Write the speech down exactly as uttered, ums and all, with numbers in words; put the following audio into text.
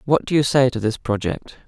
What do you say to this project?